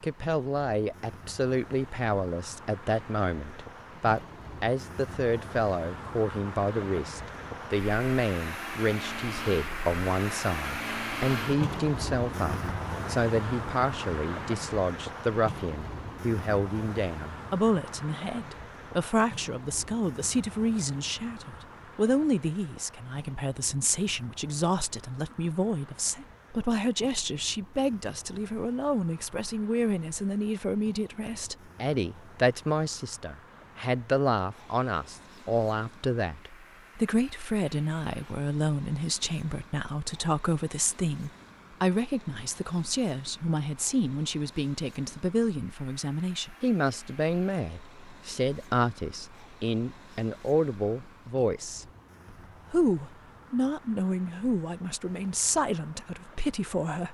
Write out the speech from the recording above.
Capel lay absolutely powerless at that moment, but as the third fellow caught him by the wrist, the young man wrenched his head on one side and heaved himself up so that he partially dislodged the ruffian who held him down. A bullet in the head, a fracture of the skull, the seat of reason shattered. With only these can I compare the sensation which exhausted and left me void of sense. But by her gestures she begged us to leave her alone, expressing weariness and the need for immediate rest. Addie, that's my sister, had the laugh on us all after that. The great Fred and I were alone in his chamber now to talk over this thing. I recognized the concierge whom I had seen when she was being taken to the pavilion for examination. He must have been mad, said Artis in an audible voice. Who? Not knowing who, I must remain silent out of pity for her.